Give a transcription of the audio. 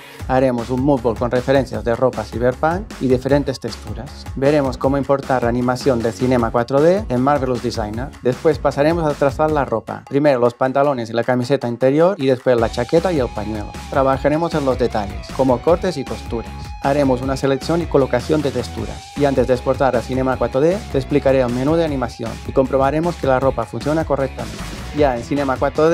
Haremos un moodboard con referencias de ropa cyberpunk y diferentes texturas. Veremos cómo importar la animación de Cinema 4D en Marvelous Designer. Después pasaremos a trazar la ropa. Primero los pantalones y la camiseta interior y después la chaqueta y el pañuelo. Trabajaremos en los detalles, como cortes y costuras. Haremos una selección y colocación de texturas. Y antes de exportar a Cinema 4D, te explicaré el menú de animación y comprobaremos que la ropa funciona correctamente. Ya en Cinema 4D